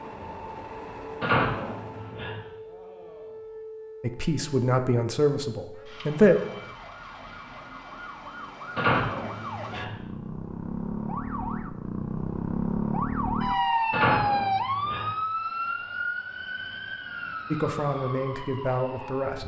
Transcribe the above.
Peace would not be unserviceable, and that Ecofron remained to give battle with the rest.